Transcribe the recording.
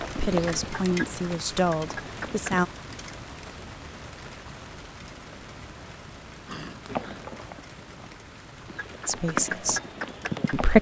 pitiless poignancy was dulled. The sound spaces.